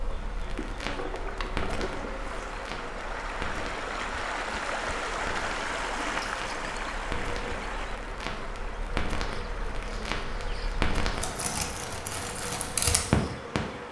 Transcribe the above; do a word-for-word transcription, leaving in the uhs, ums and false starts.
(no speech)